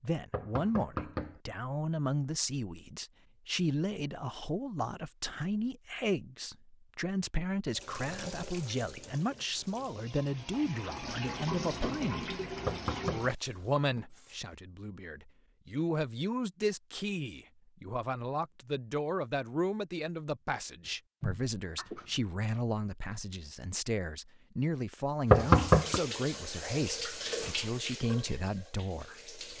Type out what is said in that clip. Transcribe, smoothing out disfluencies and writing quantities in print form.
Then, one morning, down among the seaweeds, she laid a whole lot of tiny eggs, transparent as crab-apple jelly and much smaller than a dewdrop on the end of a pine. "Wretched woman," shouted Bluebeard, "you have used this key. You have unlocked the door of that room at the end of the passage." Her visitors, she ran along the passages and stairs, nearly falling down, so great was her haste, until she came to that door.